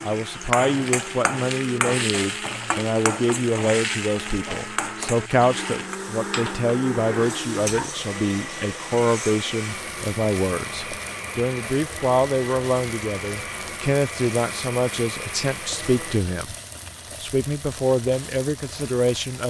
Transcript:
I will supply you with what money you may need, and I will give you a letter to those people, so couched that what they tell you by virtue of it shall be a corroboration of my words. During the brief while they were alone together, Kenneth did not so much as attempt to speak to him, sweeping before them every consideration of